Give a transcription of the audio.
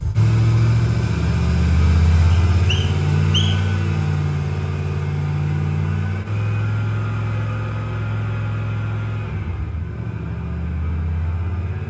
(no speech)